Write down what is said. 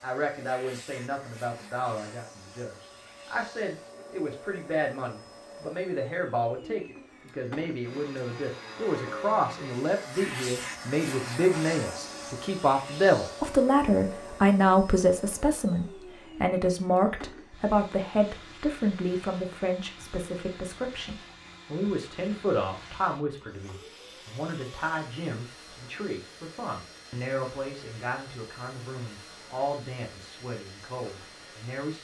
I reckoned I wouldn't say nothing about the dollar I got from the judge. I said it was pretty bad money, but maybe the hairball would take it, because maybe it wouldn't know the difference. There was a cross in the left boot heel made with big nails to keep off the devil. Of the latter, I now possess a specimen, and it is marked about the head differently from the French-specific description. When we was 10 foot off, Tom whispered to me, I wanted to tie Jim to the tree for fun. A narrow place and got into a kind of room, all damp and sweaty and cold. And there we